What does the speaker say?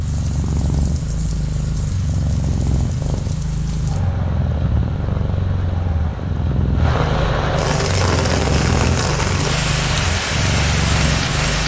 (no speech)